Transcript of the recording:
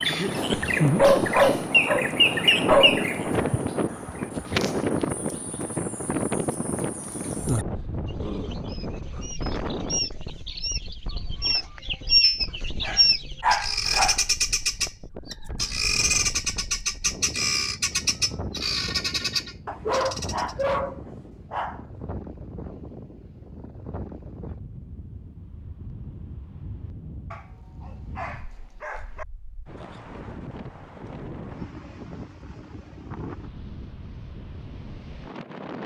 (no speech)